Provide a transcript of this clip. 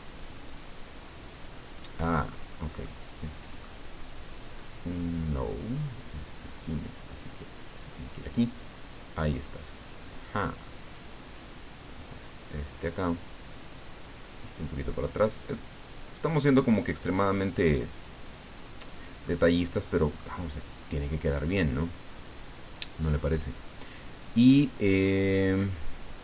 Ok, no, es esquina, así que se tiene que ir aquí. Ahí estás. Entonces, acá, un poquito para atrás. Estamos siendo como que extremadamente detallistas, pero vamos, tiene que quedar bien, ¿no? ¿No le parece? Y